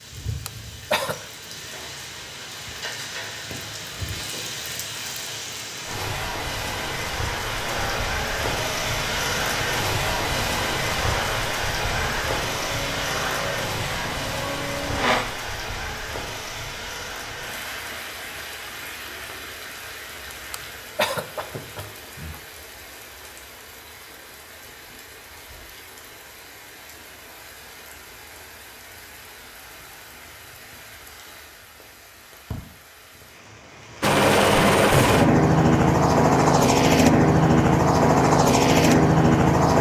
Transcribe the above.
(no speech)